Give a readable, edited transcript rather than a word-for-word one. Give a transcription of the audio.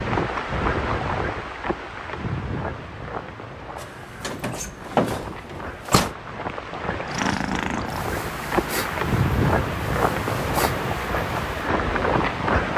(no speech)